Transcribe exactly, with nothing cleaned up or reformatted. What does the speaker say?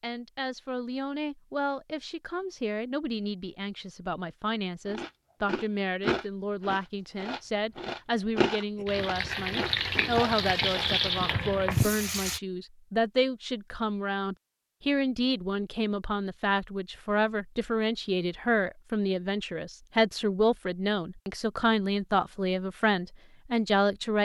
And as for Leone, well, if she comes here, nobody need be anxious about my finances, Doctor Meredith and Lord Lackington said as we were getting away last night. Oh, how that doorstep of Aunt Flora's burns my shoes. That they should come round. Here indeed one came upon the fact which forever differentiated her from the adventuress, had Sir Wilfrid known so kindly and thoughtfully of a friend, angelic to write